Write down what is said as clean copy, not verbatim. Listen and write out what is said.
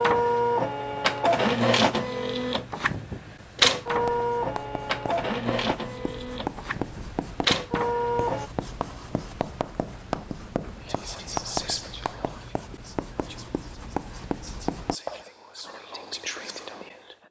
(no speech)